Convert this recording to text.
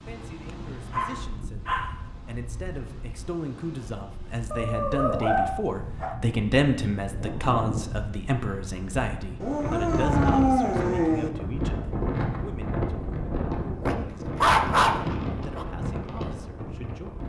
Fancy the Emperor's position, and instead of extolling Kutuzov as they had done the day before, they condemned him as the cause of the Emperor's anxiety. But a dozen officers making out to each other, women that a passing officer should join.